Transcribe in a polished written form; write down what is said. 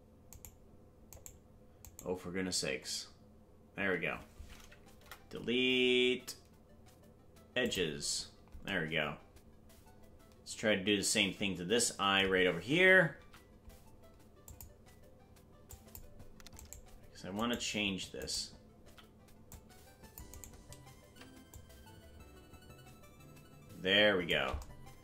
Oh, for goodness sakes. There we go. Delete edges. There we go. Let's try to do the same thing to this eye right over here. Because I want to change this. There we go.